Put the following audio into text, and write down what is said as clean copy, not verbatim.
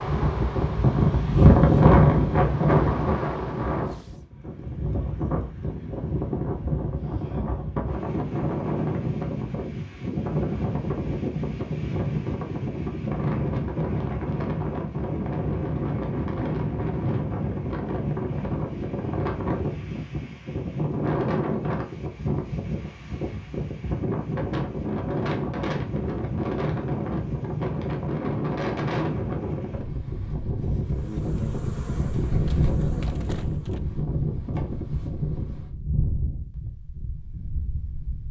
(no speech)